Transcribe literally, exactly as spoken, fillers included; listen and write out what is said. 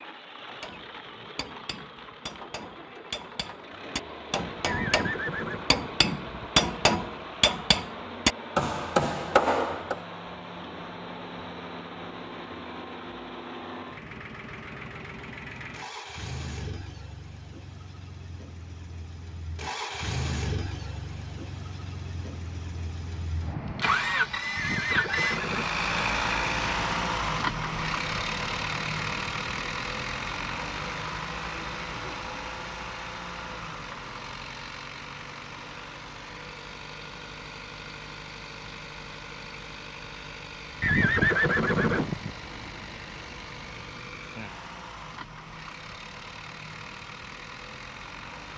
(no speech)